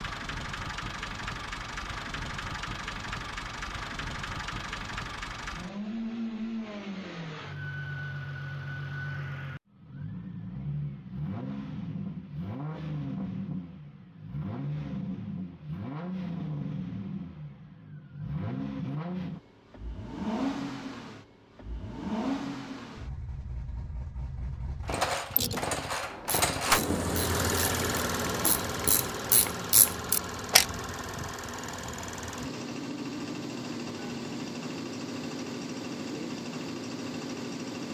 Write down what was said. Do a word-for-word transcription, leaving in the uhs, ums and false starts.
(no speech)